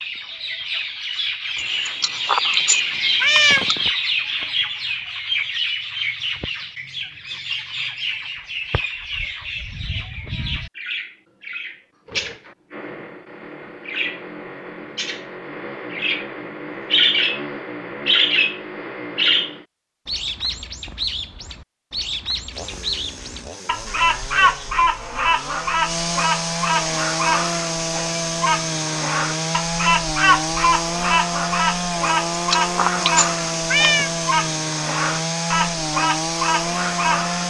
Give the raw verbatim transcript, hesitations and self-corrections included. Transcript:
(no speech)